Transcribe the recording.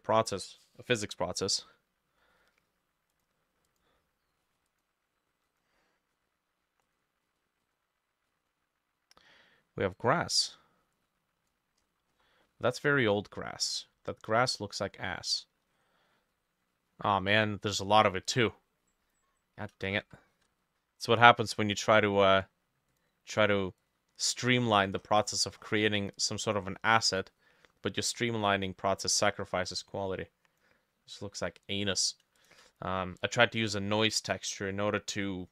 process, a physics process. We have grass. That's very old grass. That grass looks like ass. Oh man, there's a lot of it too. God dang it. That's what happens when you try to streamline the process of creating some sort of an asset, but your streamlining process sacrifices quality. This looks like anus. I tried to use a noise texture in order to